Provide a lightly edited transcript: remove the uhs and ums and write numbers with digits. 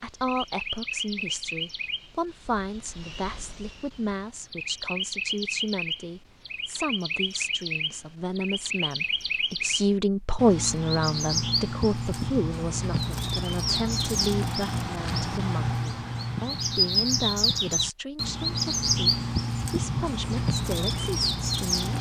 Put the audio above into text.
At all epochs in history, one finds in the vast liquid mass which constitutes humanity some of these streams of venomous men, exuding poison around them. The Côte de Foudre was nothing but an attempt to lead that man to the monkey, or being endowed with a strange hint of truth, this punishment still exists in